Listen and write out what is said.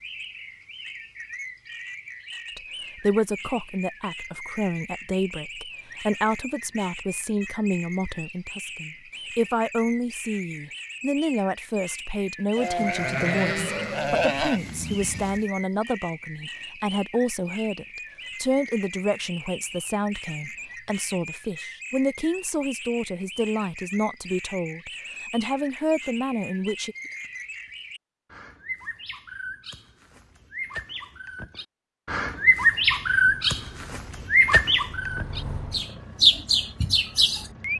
There was a cock in the act of crowing at daybreak, and out of its mouth was seen coming a motto in Tuscan, "If I only see you." Nilillo at first paid no attention to the voice, but the prince, who was standing on another balcony and had also heard it, turned in the direction whence the sound came and saw the fish. When the king saw his daughter, his delight is not to be told, and having heard the manner in which it